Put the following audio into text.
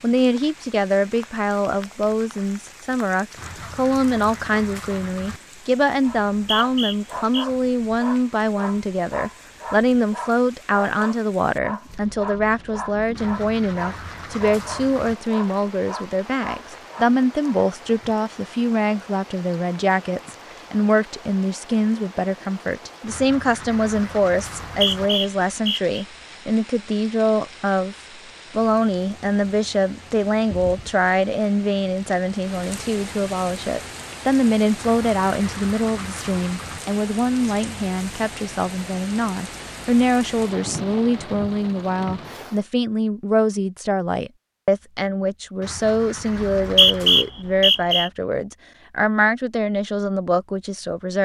When they had heaped together a big pile of boughs and samarak, colum, and all kinds of greenery, Gibba and Thumb bound them clumsily one by one together, letting them float out onto the water, until the raft was large and buoyant enough to bear 2 or 3 Mulgars with their bags. Thumb and Thimble stripped off the few rags left of their red jackets, and worked in their skins with better comfort. The same custom was in force as late as last century. In the Cathedral of Bologna, and the Bishop de Langle tried in vain in 1722 to abolish it. Then the midden floated out into the middle of the stream, and with one light hand kept herself in front of Nod, her narrow shoulders slowly twirling the while in the faintly rosied starlight, and which were so singularly verified afterwards, are marked with their initials in the book which is still preserved.